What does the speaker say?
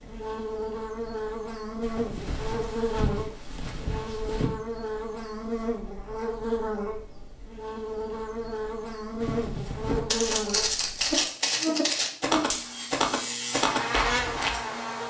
(no speech)